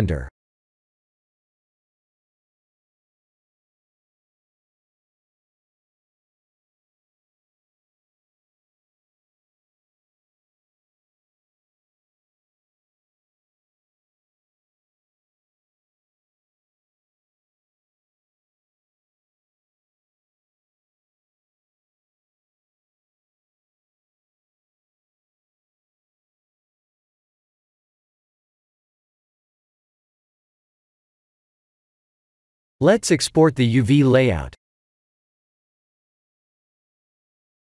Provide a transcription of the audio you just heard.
Enter. Let's export the UV layout.